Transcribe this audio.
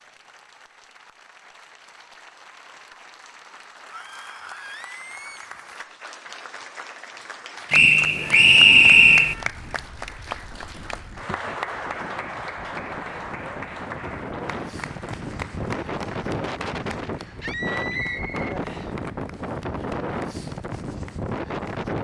(no speech)